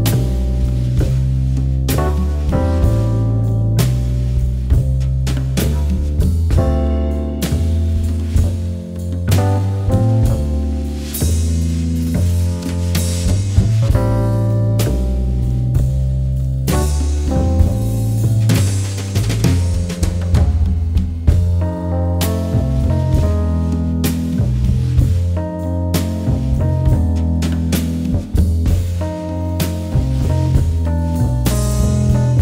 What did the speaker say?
(no speech)